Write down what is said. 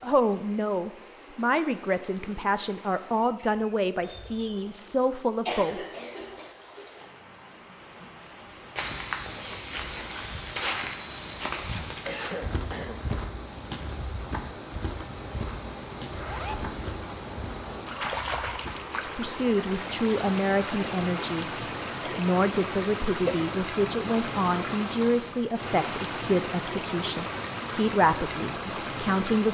Oh, no! My regrets and compassion are all done away by seeing you so full of both. Pursued with true American energy, nor did the rapidity with which it went on injuriously affect its good execution. Proceed rapidly, counting the